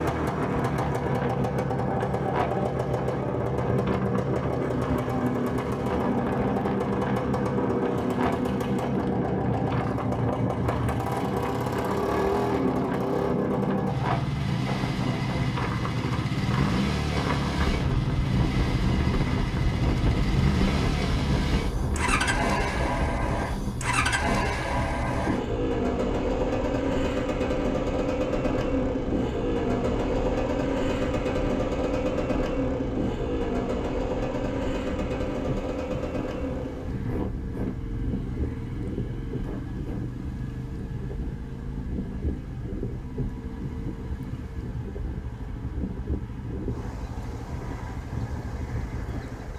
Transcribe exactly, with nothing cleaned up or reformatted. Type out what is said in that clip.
(no speech)